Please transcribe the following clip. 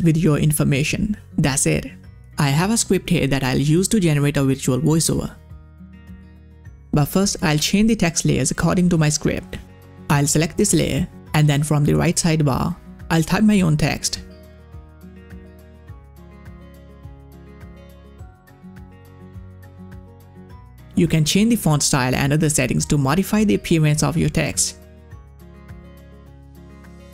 with your information. That's it. I have a script here that I'll use to generate a virtual voiceover. But first, I'll change the text layers according to my script. I'll select this layer, and then from the right sidebar, I'll type my own text. You can change the font style and other settings to modify the appearance of your text.